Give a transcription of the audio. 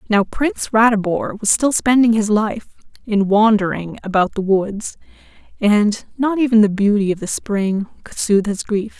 Now, Prince Ratibor was still spending his life in wandering about the woods, and not even the beauty of the spring could soothe his grief.